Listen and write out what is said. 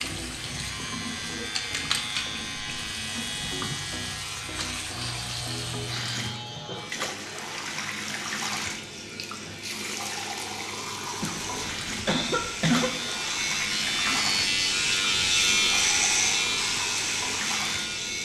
(no speech)